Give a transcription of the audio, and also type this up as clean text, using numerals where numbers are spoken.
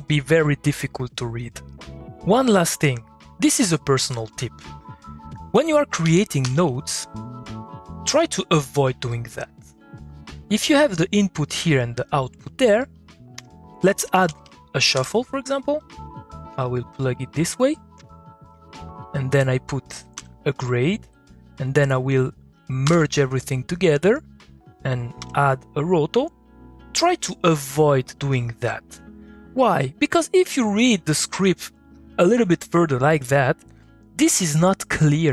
be very difficult to read. One last thing, this is a personal tip. When you are creating notes, try to avoid doing that. If you have the input here and the output there, let's add a shuffle, for example. I will plug it this way, and then I put a grade, and then I will merge everything together and add a roto. Try to avoid doing that. Why? Because if you read the script a little bit further like that, this is not clear.